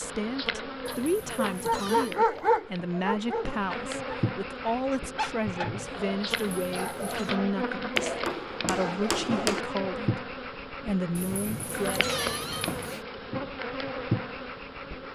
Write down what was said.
stamped 3 times upon it, and the magic palace, with all its treasures, vanished away into the nothingness out of which he had called it, and the gnome fled.